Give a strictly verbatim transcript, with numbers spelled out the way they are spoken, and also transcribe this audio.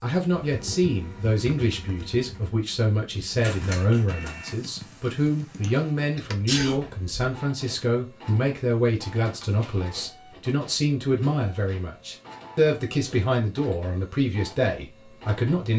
I have not yet seen those English beauties of which so much is said in their own romances, but whom the young men from New York and San Francisco who make their way to Gladstonopolis do not seem to admire very much. I observed the kiss behind the door on the previous day. I could not deny